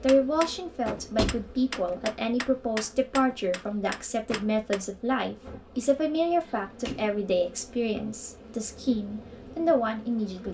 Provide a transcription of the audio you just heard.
The revulsion felt by good people at any proposed departure from the accepted methods of life is a familiar fact of everyday experience. The scheme, and the one immediately